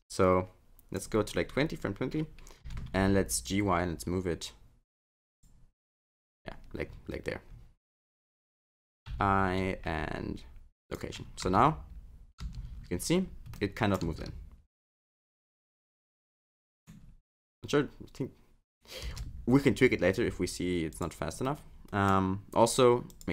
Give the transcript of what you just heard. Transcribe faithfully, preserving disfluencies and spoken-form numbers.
So let's go to like twenty, frame twenty, and let's G Y and let's move it. Yeah, like like there. I and location. So now you can see it kind of moves in. I'm sure. I think we can tweak it later if we see it's not fast enough. Um, also,